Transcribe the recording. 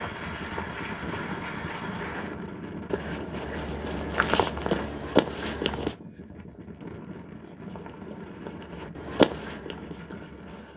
(no speech)